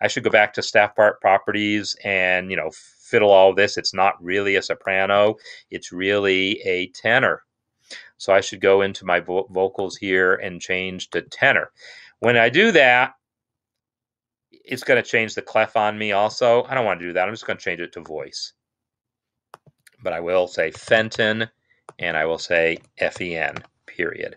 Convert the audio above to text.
I should go back to Staff Properties and, fiddle all this. It's not really a soprano. It's really a tenor. So I should go into my vocals here and change to tenor. When I do that, it's going to change the clef on me also. I don't want to do that. I'm just going to change it to voice. But I will say Fenton, and I will say FEN, period.